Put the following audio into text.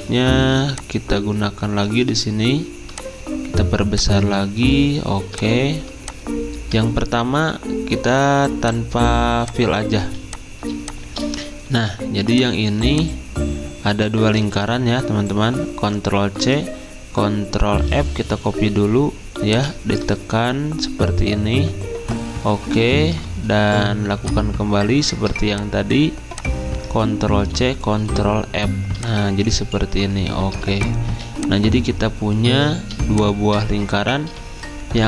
kita gunakan lagi di sini. Kita perbesar lagi. Oke. Yang pertama kita tanpa fill aja. Nah, jadi yang ini ada 2 lingkaran ya, teman-teman. Ctrl C, Ctrl F, kita copy dulu ya, ditekan seperti ini. Oke, dan lakukan kembali seperti yang tadi. Ctrl C, Ctrl F. Nah, jadi seperti ini. Oke. Nah, jadi kita punya 2 buah lingkaran